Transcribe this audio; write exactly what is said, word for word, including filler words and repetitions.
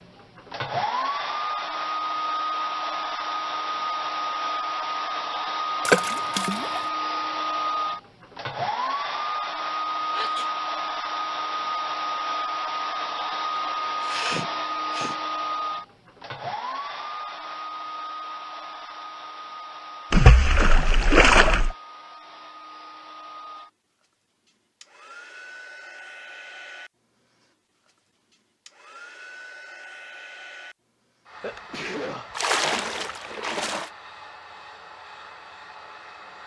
Uh,